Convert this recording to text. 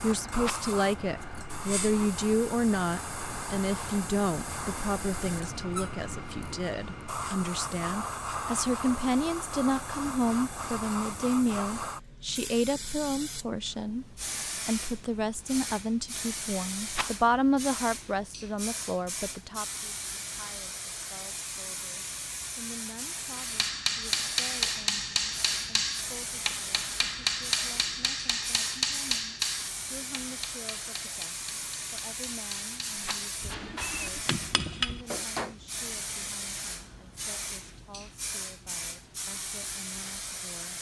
You're supposed to like it, whether you do or not, and if you don't, the proper thing is to look as if you did. Understand? As her companions did not come home for the midday meal, she ate up her own portion and put the rest in the oven to keep warm. The bottom of the harp rested on the floor, but the top piece was high as the skull's shoulders. When the nun saw this, she was very angry and scolded her because she had left nothing for her companions. Here hung the shields of the guests, for every man, when he was given his place, turned and hung his shield behind him and set his tall spear by it, usher and matador,